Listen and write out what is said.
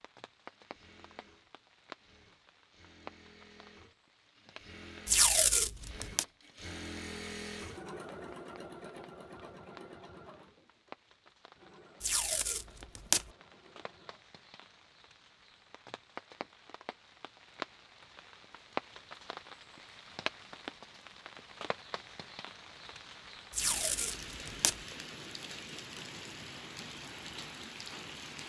(no speech)